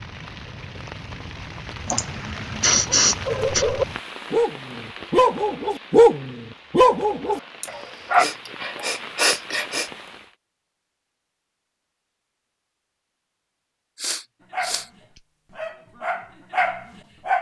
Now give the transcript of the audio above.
(no speech)